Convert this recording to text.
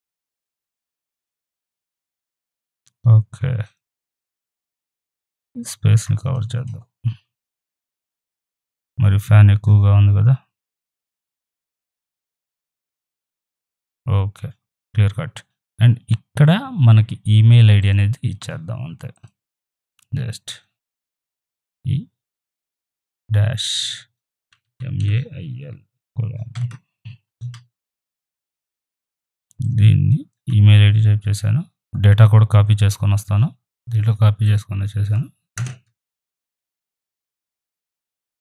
Okay. స్పేస్‌ని cover చేద్దాం. మరి fan ఎక్కువగా ఉంది గదా! ఓకే. Clear cut. అండ్ ఇక్కడ మనకి ఈమెయిల్ ఐడీ అనేది ఇచ్చేద్దాం అంతే. జస్ట్ E-mail దీన్ని ఈమెయిల్ ఐడీ టైప్ చేశాను. డేటా కూడా కాపీ చేసుకొని వస్తాను. దీంట్లో కాపీ చేసుకొని వచ్చేసాను.